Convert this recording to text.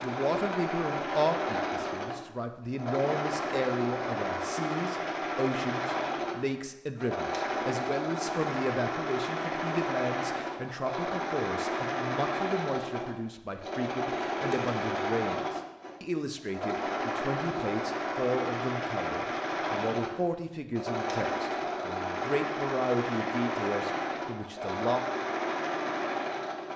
The water vapor in our atmospheres, right, the enormous area of our seas, oceans, lakes, and rivers, as well as from the evaporation from heated lands and tropical forests, and much of the moisture produced by frequent and abundant rains. Illustrated with 20 plates, 4 of them colored, along with 40 figures in text, showing a great variety of details in which the lot